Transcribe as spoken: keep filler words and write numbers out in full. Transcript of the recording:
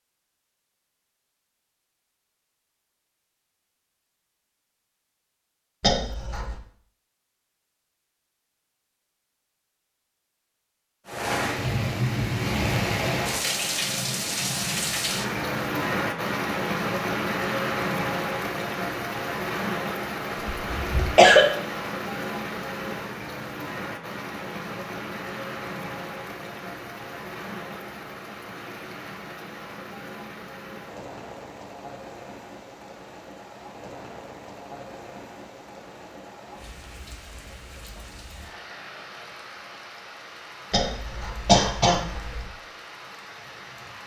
(no speech)